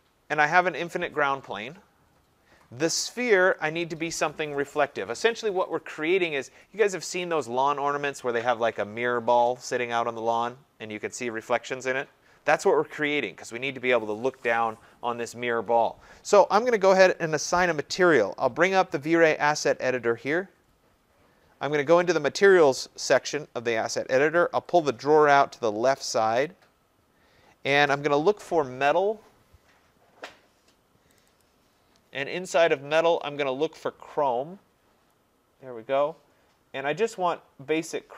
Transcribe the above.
and I have an infinite ground plane. The sphere, I need to be something reflective. Essentially what we're creating is, you guys have seen those lawn ornaments where they have like a mirror ball sitting out on the lawn and you can see reflections in it? That's what we're creating, because we need to be able to look down on this mirror ball. So I'm going to go ahead and assign a material. I'll bring up the V-Ray asset editor here. I'm going to go into the materials section of the asset editor. I'll pull the drawer out to the left side. And I'm going to look for metal. And inside of metal, I'm going to look for chrome. There we go. And I just want basic